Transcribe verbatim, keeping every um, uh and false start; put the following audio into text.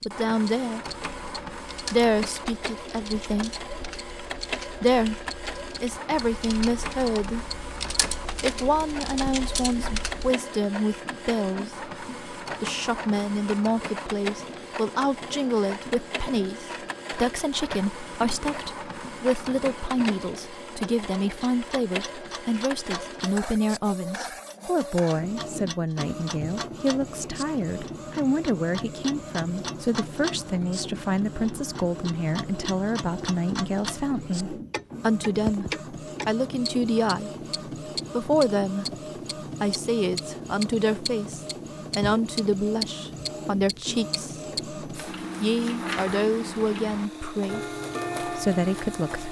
But down there, there speaketh everything. There is everything misheard. If one announce one's wisdom with bells, the shopman in the marketplace will out-jingle it with pennies. Ducks and chicken are stuffed with little pine needles to give them a fine flavor and roasted in open-air ovens. "Poor boy," said one nightingale. "He looks tired. I wonder where he came from." So the first thing was to find the Princess Goldenhair and tell her about the nightingale's fountain. "Unto them I look into the eye. Before them I say it unto their face, and unto the blush on their cheeks. Ye are those who again pray." So that he could look